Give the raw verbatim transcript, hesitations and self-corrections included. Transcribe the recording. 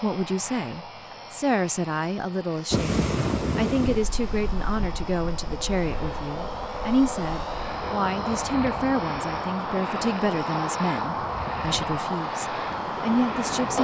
What would you say?" "Sir," said I, a little ashamed, "I think it is too great an honour to go into the chariot with you." And he said, "Why, these tender fair ones, I think, bear fatigue better than us men." I should refuse. And yet this gipsy